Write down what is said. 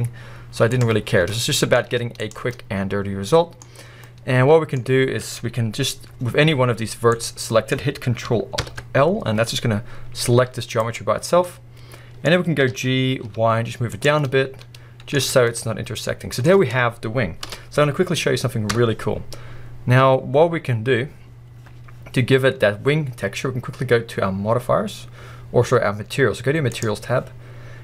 so I didn't really care. This is just about getting a quick and dirty result. And what we can do is we can just, with any one of these verts selected, hit Ctrl-L, and that's just going to select this geometry by itself. And then we can go G, Y, and just move it down a bit, just so it's not intersecting. So there we have the wing. So I'm going to quickly show you something really cool. Now, what we can do to give it that wing texture, we can quickly go to our modifiers, or sorry, our materials. So go to your materials tab,